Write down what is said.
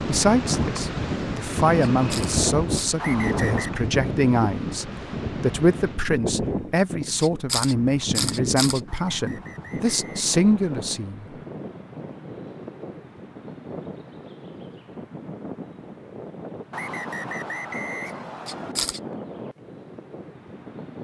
Besides this, the fire mounted so suddenly to his projecting eyes that with the prince every sort of animation resembled passion. This singular scene